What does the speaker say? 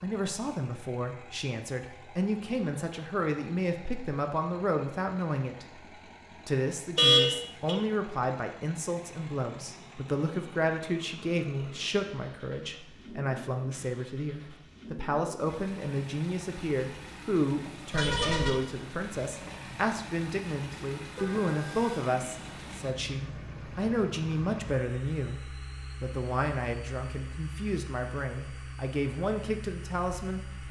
"I never saw them before," she answered, "and you came in such a hurry that you may have picked them up on the road without knowing it." To this the genius only replied by insults and blows, but the look of gratitude she gave me shook my courage, and I flung the saber to the earth. The palace opened, and the genius appeared, who, turning angrily to the princess, asked indignantly, "The ruin of both of us," said she. "I know Genie much better than you, but the wine I had drunk had confused my brain. I gave one kick to the talisman,